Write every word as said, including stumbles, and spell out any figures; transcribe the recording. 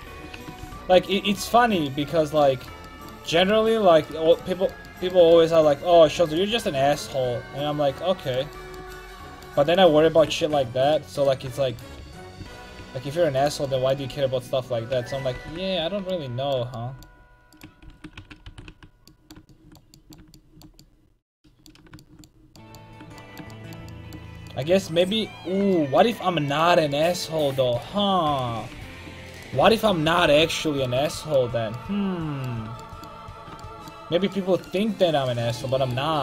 like it, it's funny because like generally like people people always are like, oh Shelter, you're just an asshole, and I'm like, okay, but then I worry about shit like that, so like it's like like if you're an asshole, then why do you care about stuff like that? So I'm like, yeah, I don't really know, huh? I guess maybe, ooh, what if I'm not an asshole though, huh? What if I'm not actually an asshole then? Hmm. Maybe people think that I'm an asshole, but I'm not.